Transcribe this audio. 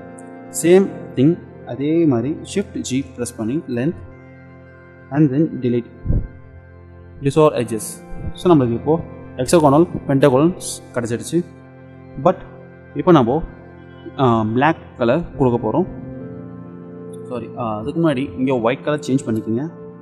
Same thing அதே மாதிரி Shift G press பண்ணி length and then delete dissolve edges. So நம்மளுக்கு இப்போது hexagonal pentagons கிடச்சிடுச்சு. பட் இப்போ நம்ம பிளாக் கலர் கொடுக்க போகிறோம். அதுக்கு முன்னாடி இங்கே ஒயிட் கலர் சேஞ்ச் பண்ணிக்கோங்க.